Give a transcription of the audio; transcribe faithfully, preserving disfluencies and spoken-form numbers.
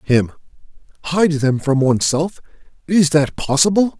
Him. Hide them from oneself? Is that possible?